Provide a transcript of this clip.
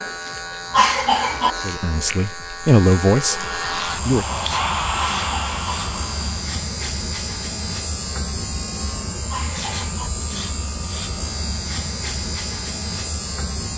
said earnestly, in a low voice. "You're..."